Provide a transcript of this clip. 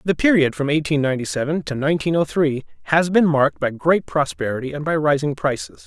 The period from 1897 to 1903 has been marked by great prosperity and by rising prices.